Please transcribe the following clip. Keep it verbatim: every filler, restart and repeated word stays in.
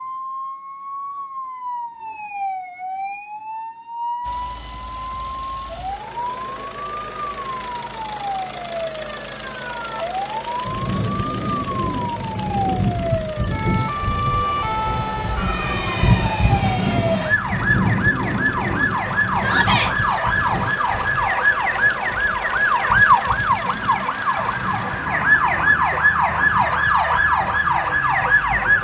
(no speech)